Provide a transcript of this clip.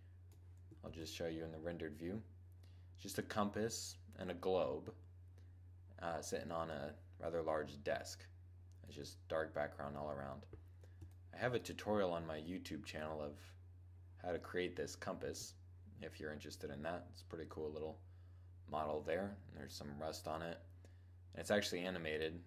I'll just show you in the rendered view. Just a compass and a globe sitting on a rather large desk. It's just dark background all around. I have a tutorial on my YouTube channel of how to create this compass if you're interested in that. It's a pretty cool little model there. And there's some rust on it. And it's actually animated.